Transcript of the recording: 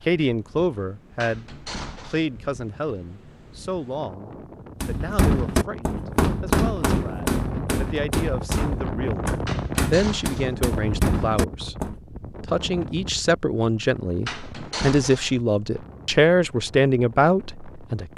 Katie and Clover had played Cousin Helen so long that now they were frightened, as well as glad, at the idea of seeing the real one. Then she began to arrange the flowers, touching each separate one gently, and as if she loved it. Chairs were standing about, and a